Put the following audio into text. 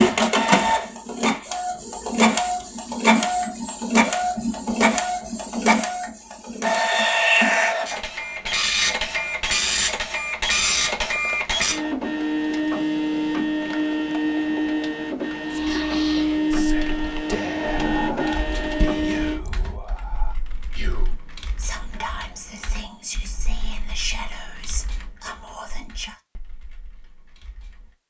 Sometimes the things you see in the shadows are more than just